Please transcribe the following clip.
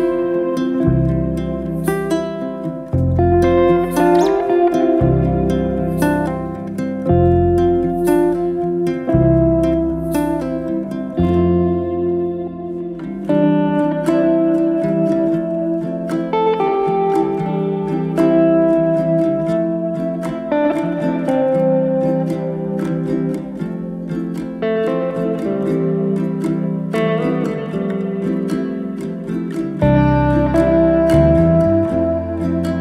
(no speech)